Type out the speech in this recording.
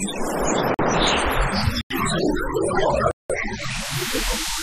(no speech)